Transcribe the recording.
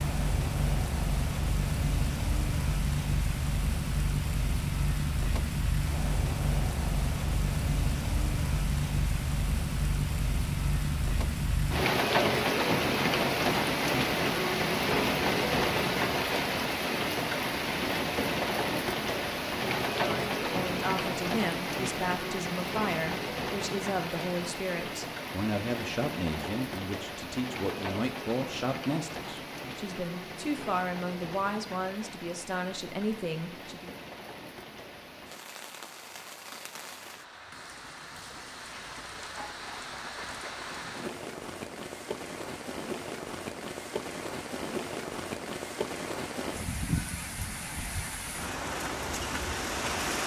Baptism of fire, which is of the Holy Spirit. When I have a sharp medium in which to teach what you might call sharp masters. Which has been too far among the wise ones to be astonished at anything to be.